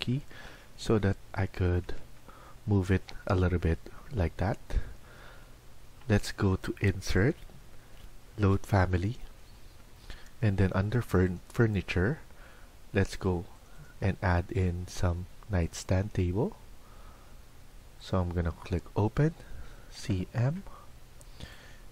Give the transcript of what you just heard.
key so that I could move it a little bit like that. Let's go to Insert, Load Family, and then under Furniture, let's go and add in some nightstand table. So I'm gonna click Open, CM,